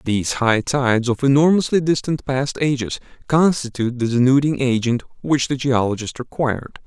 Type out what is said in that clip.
These high tides of enormously distant past ages constitute the denuding agent which the geologist required.